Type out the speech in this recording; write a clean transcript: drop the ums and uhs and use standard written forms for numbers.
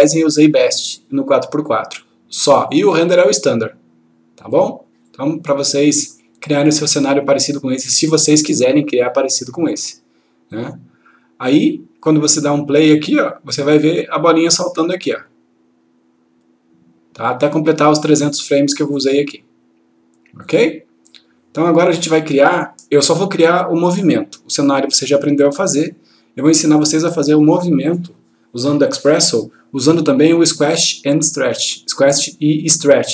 eu usei Best no 4x4 só, e o render é o Standard, tá bom? Então, para vocês criarem o seu cenário parecido com esse, se vocês quiserem criar parecido com esse, né? Aí, quando você dá um play aqui, ó, você vai ver a bolinha saltando aqui, ó, tá? Até completar os 300 frames que eu usei aqui, ok? Então agora a gente vai criar, eu só vou criar o movimento, o cenário você já aprendeu a fazer, eu vou ensinar vocês a fazer o movimento usando o Expresso, usando também o Squash and Stretch, Squash e Stretch.